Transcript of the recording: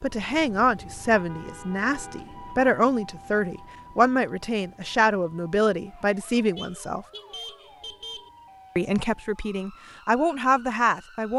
But to hang on to 70 is nasty. Better only to 30. One might retain a shadow of nobility by deceiving oneself. And kept repeating, "I won't have the hat. I won't."